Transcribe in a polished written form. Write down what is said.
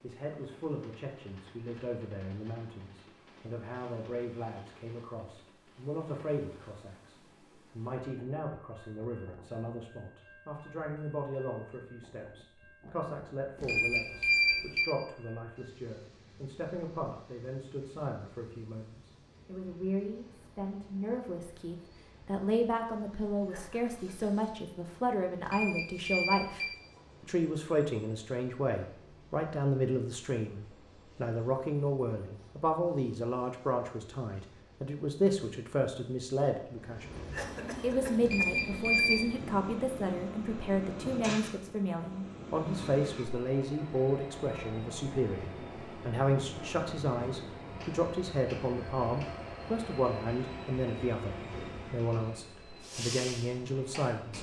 His head was full of the Chechens who lived over there in the mountains, and of how their brave lads came across and were not afraid of the Cossacks, and might even now be crossing the river at some other spot. After dragging the body along for a few steps, the Cossacks let fall the legs, which dropped with a lifeless jerk, and stepping apart they then stood silent for a few moments. It was a weary, spent, nerveless Keith that lay back on the pillow with scarcely so much as the flutter of an eyelid to show life. The tree was floating in a strange way, right down the middle of the stream, neither rocking nor whirling. Above all these a large branch was tied, and it was this which at first had misled Lukashka. It was midnight before Susan had copied this letter and prepared the 2 manuscripts for mailing. On his face was the lazy, bored expression of a superior, and having shut his eyes, he dropped his head upon the palm, first of one hand and then of the other. No one answered, and again the angel of silence